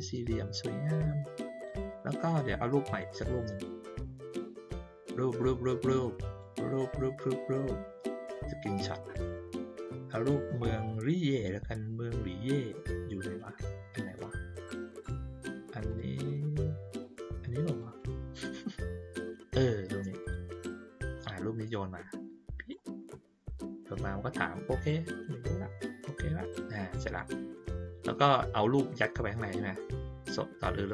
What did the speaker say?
สี่เหลี่ยมสวยงามแล้วก็เดี๋ยวเอารูปใหม่สักรูปหนึ่งรูปสกรีนช็อตเอารูปเมืองริเย่แล้วกันเมืองริเย่อยู่ไหนวะอันไหนวะอันนี้บอกว่ารูปนี้รูปนี้โยนมามันก็ถามโอเคไม่รู้ละโอเคละเสร็จแล้วแล้วก็เอารูปยัดเข้าไปข้างในใช่ไหมต่อ